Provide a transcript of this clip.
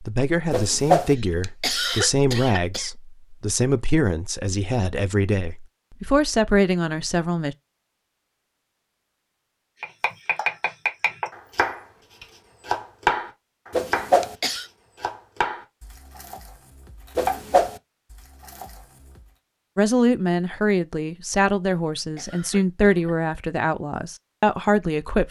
The beggar had the same figure, the same rags, the same appearance as he had every day. Before separating on our several missions, resolute men hurriedly saddled their horses, and soon 30 were after the outlaws, hardly equipped